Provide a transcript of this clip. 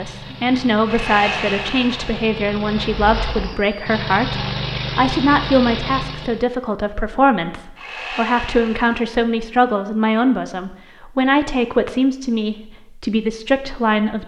and know, besides, that a changed behavior in one she loved would break her heart, I should not feel my task so difficult of performance, or have to encounter so many struggles in my own bosom, when I take what seems to me to be the strict line of